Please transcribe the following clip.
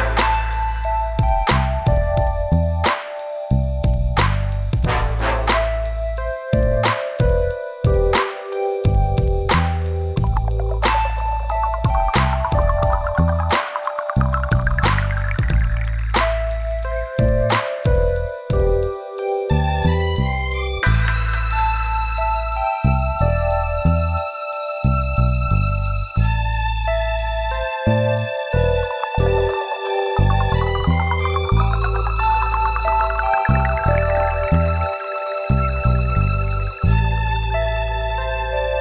(no speech)